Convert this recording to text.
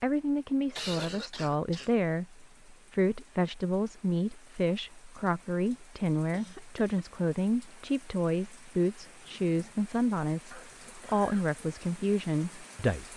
Everything that can be sold at a stall is there. Fruit, vegetables, meat, fish, crockery, tinware, children's clothing, cheap toys, boots, shoes, and sunbonnets, all in reckless confusion. Dave,